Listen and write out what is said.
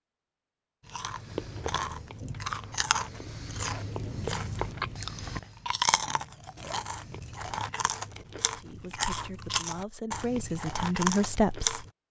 was pictured with loves and graces attending her steps.